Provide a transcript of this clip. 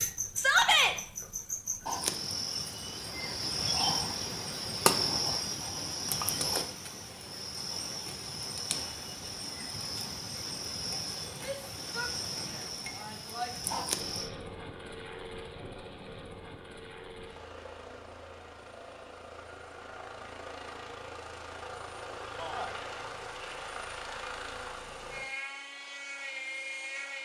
Stop it!